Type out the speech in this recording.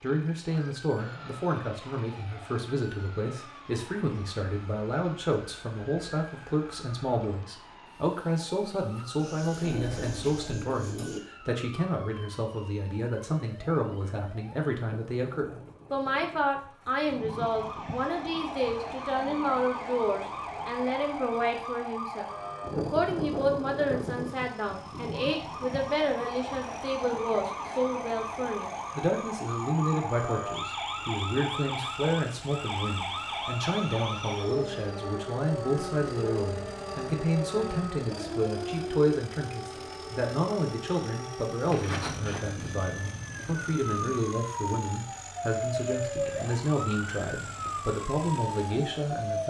During her stay in the store, the foreign customer making her first visit to the place is frequently started by loud shouts from the whole staff of clerks and small boys. Outcries so sudden, so simultaneous, and so stentorian that she cannot rid herself of the idea that something terrible is happening every time that they occur. For my part, I am resolved one of these days to turn him out of doors and let him provide for himself. Accordingly, both mother and son sat down and ate with a better relish as the table was so well furnished. The darkness is illuminated by torches, whose weird flames flare and smoke and wind, and shine down upon the little sheds which line both sides of the road, and contain so tempting a display of cheap toys and trinkets, that not only the children, but their elders are attracted by them. More freedom in early life for women has been suggested, and is now being tried, but the problem of the geisha and the